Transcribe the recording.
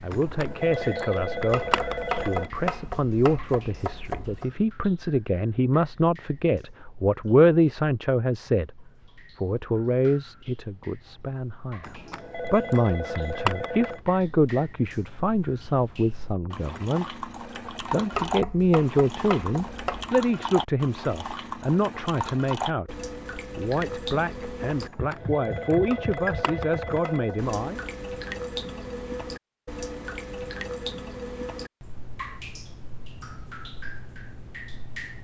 I will take care, said Carrasco, to impress upon the author of the history that if he prints it again he must not forget what worthy Sancho has said, for it will raise it a good span higher. But mind, Sancho, if by good luck you should find yourself with some government, don't forget me and your children. Let each look to himself, and not try to make out white black and black white, for each of us is as God made him. I.